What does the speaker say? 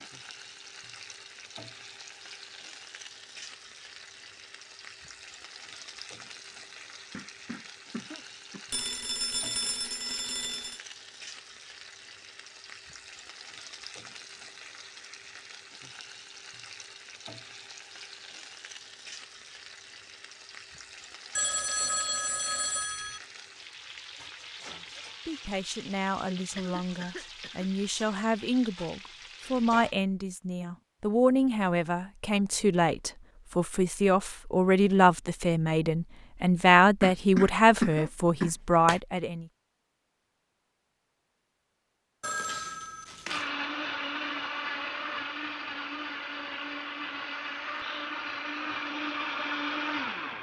Be patient now a little longer, and you shall have Ingeborg, for my end is near. The warning, however, came too late, for Frithiof already loved the fair maiden, and vowed that he would have her for his bride at any.